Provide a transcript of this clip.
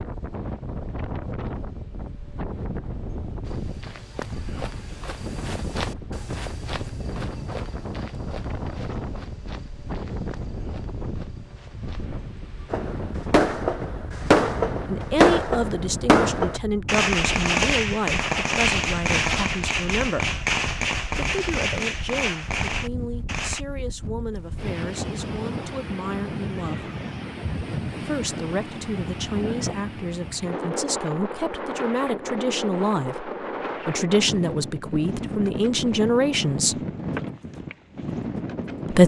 Any of the distinguished lieutenant governors in real life the present writer happens to remember. The figure of Aunt Jane, the cleanly, serious woman of affairs, is one to admire and love. First, the rectitude of the Chinese actors of San Francisco who kept the dramatic tradition alive, a tradition that was bequeathed from the ancient generations. The